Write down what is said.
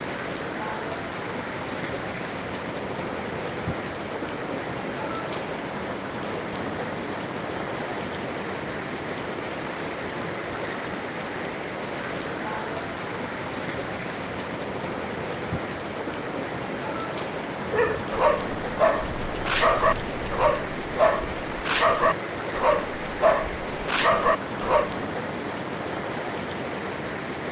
(no speech)